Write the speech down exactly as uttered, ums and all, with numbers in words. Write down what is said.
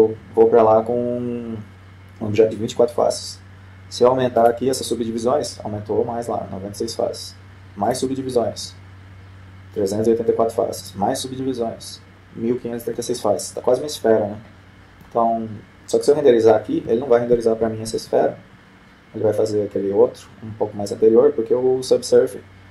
vou para lá com um objeto de vinte e quatro faces. Se eu aumentar aqui essas subdivisões, aumentou mais lá, noventa e seis faces. Mais subdivisões, trezentas e oitenta e quatro faces. Mais subdivisões, mil quinhentas e trinta e seis faces. Está quase uma esfera, né? Então, só que se eu renderizar aqui, ele não vai renderizar para mim essa esfera. Ele vai fazer aquele outro, um pouco mais anterior, porque o Subsurf